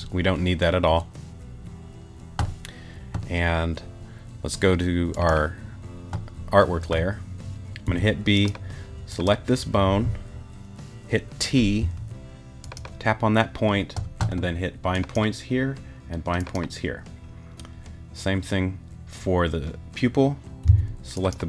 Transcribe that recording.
We don't need that at all. And let's go to our artwork layer. I'm going to hit B, select this bone, hit T, tap on that point, and then hit bind points here and bind points here. Same thing for the pupil. Select the